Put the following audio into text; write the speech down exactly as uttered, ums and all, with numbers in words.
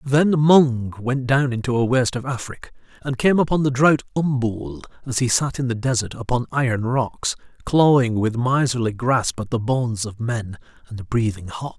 Then Mung went down into a waste of Afric, and came upon the drought Umbul as he sat in the desert upon iron rocks, clawing with miserly grasp at the bones of men, and breathing hot.